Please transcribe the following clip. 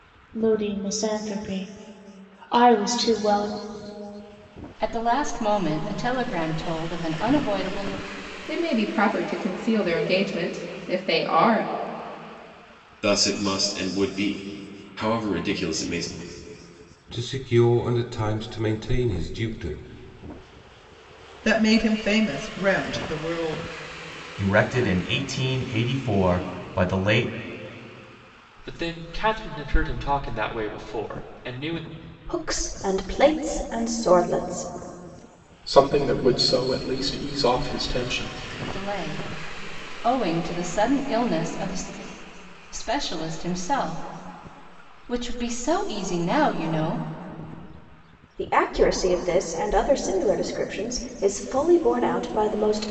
Moody misanthropy. I was too well. At the last moment, a telegram told of an unavoidable... It may be proper to conceal their engagement, if they are. Thus it must and would be, however ridiculous it may seem. To secure and at times to maintain his dukedom. That made him famous round the world. Erected in 1884 by the late... But then Catherine had heard him talk in that way before, and knew it. Hooks and plates and swordlets. Something that would so at least ease off his tension. Delay. Owing to the sudden illness of the specialist himself. Which would be so easy now, you know. The accuracy of this and other similar descriptions is fully borne out by the most